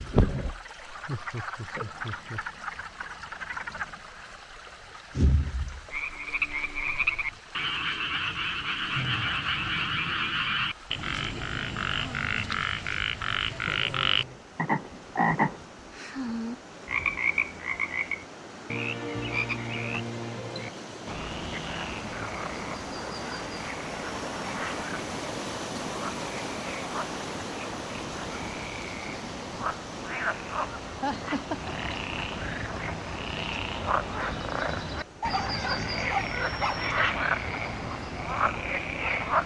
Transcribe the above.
(no speech)